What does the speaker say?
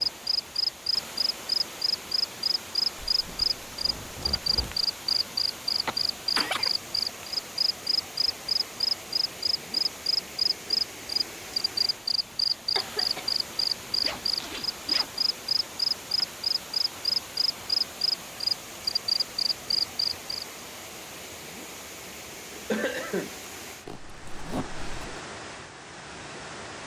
(no speech)